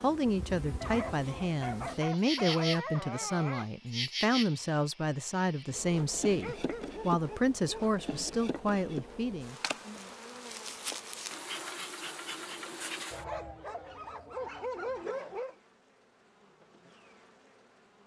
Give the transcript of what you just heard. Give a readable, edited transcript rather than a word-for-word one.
Holding each other tight by the hand, they made their way up into the sunlight and found themselves by the side of the same sea, while the prince's horse was still quietly feeding.